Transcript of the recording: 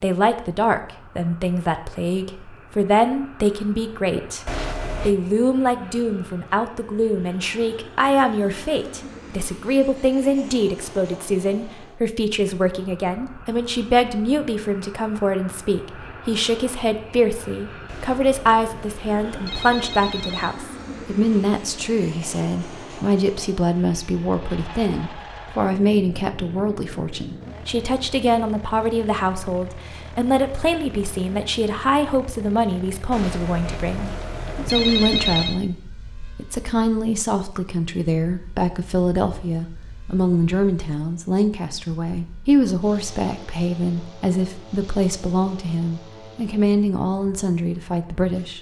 They like the dark than things that plague, for then they can be great. They loom like doom from out the gloom and shriek, "I am your fate!" "Disagreeable things indeed," exploded Susan, her features working again, and when she begged mutely for him to come forward and speak, he shook his head fiercely, covered his eyes with his hand, and plunged back into the house. "Admitting that's true," he said, "my gypsy blood must be wore pretty thin, for I've made and kept a worldly fortune." She touched again on the poverty of the household, and let it plainly be seen that she had high hopes of the money these poems were going to bring. So we went traveling. It's a kindly, softly country there, back of Philadelphia, among the German towns, Lancaster way. He was a horseback behaving as if the place belonged to him, and commanding all and sundry to fight the British.